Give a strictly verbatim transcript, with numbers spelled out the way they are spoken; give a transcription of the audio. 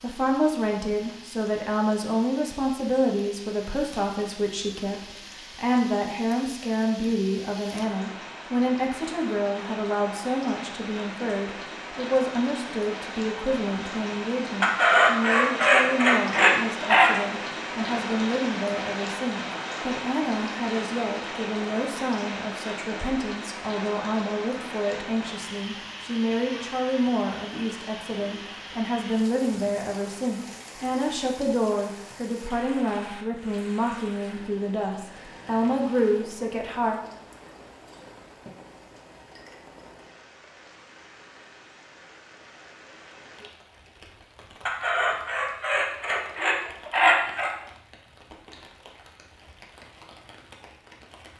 The farm was rented so that Alma's only responsibilities were the post office which she kept, and that harum-scarum beauty of an Anna. When an Exeter girl had allowed so much to be inferred, it was understood to be equivalent to an engagement. She married Charlie Moore at East Exeter, and has been living there ever since. But Anna had as yet given no sign of such repentance, although Alma looked for it anxiously. She married Charlie Moore of East Exeter, and has been living there ever since. Anna shut the door, her departing laugh rippling mockingly through the dusk. Alma grew sick at heart.